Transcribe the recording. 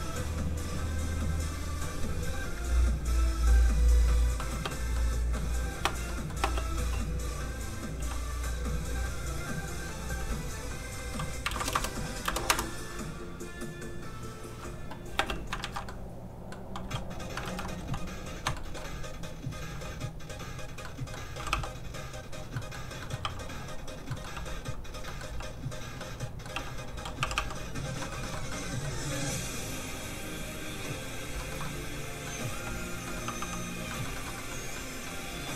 (no speech)